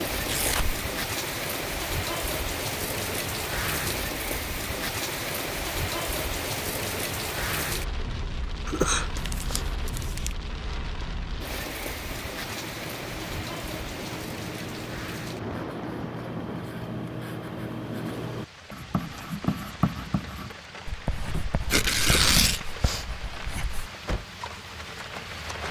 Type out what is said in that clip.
(no speech)